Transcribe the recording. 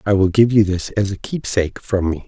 I will give you this as a keepsake from me.